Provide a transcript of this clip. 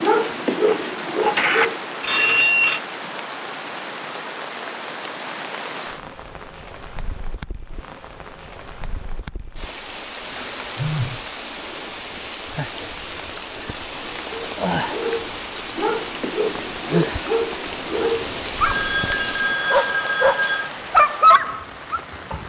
(no speech)